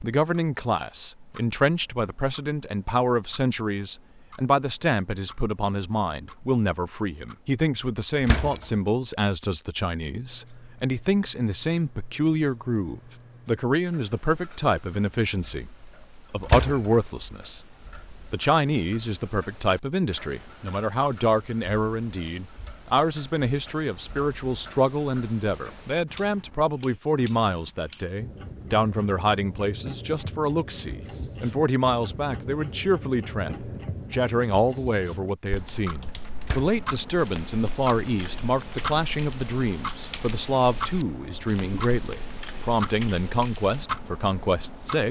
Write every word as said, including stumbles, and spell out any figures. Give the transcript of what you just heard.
The governing class, entrenched by the precedent and power of centuries, and by the stamp it has put upon his mind, will never free him. He thinks with the same thought symbols as does the Chinese, and he thinks in the same peculiar groove. The Korean is the perfect type of inefficiency, of utter worthlessness. The Chinese is the perfect type of industry. No matter how dark in error and deed, ours has been a history of spiritual struggle and endeavor. They had tramped probably forty miles that day, down from their hiding places just for a look-see, and forty miles back they would cheerfully tramp, chattering all the way over what they had seen. The late disturbance in the Far East marked the clashing of the dreams, for the Slav too is dreaming greatly. Prompting then conquest, for conquest's sake,